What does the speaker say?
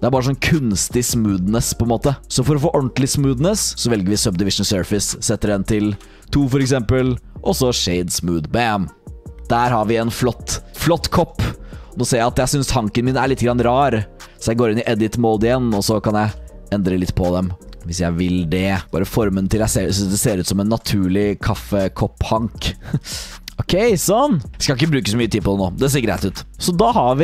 Det er bare sånn kunstig smoothness på en måte. Så for å få ordentlig smoothness, så velger vi Subdivision Surface, setter den til 2 for eksempel, og så Shade Smooth, bam! Der har vi en flott kopp. Nå ser jeg at jeg synes tanken min er litt rar, så jeg går inn i edit mode igjen, og så kan jeg endre litt på dem. Hvis jeg vil det. Bare formen til jeg synes det ser ut som en naturlig kaffekopphank. Ok, sånn. Jeg skal ikke bruke så mye tid på det nå. Det ser greit ut. Så da har vi